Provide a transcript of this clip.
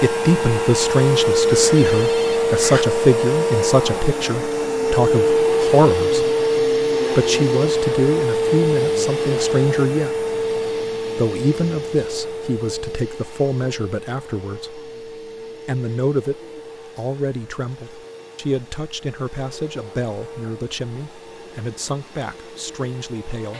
It deepened the strangeness to see her, as such a figure in such a picture, talk of horrors. But she was to do in a few minutes something stranger yet. Though even of this he was to take the full measure but afterwards, and the note of it already trembled. She had touched in her passage a bell near the chimney, and had sunk back, strangely pale.